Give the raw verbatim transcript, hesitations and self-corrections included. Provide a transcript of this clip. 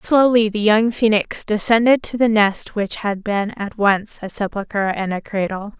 Slowly the young phoenix descended to the nest which had been at once a sepulchre and a cradle.